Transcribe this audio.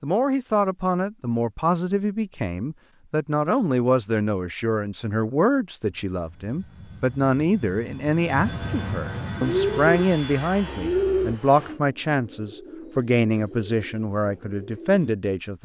The more he thought upon it, the more positive he became that not only was there no assurance in her words that she loved him, but none either in any act of her, and sprang in behind me and blocked my chances for gaining a position where I could have defended Dejah